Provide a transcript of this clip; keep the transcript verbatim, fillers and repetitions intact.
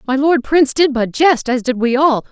My lord prince did but jest, as did we all.